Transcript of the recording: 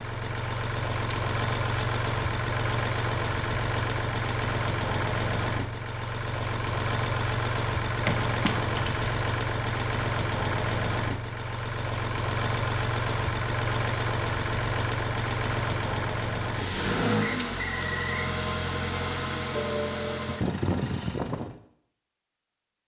(no speech)